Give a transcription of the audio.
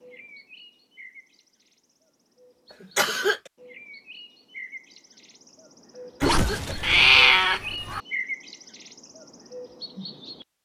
(no speech)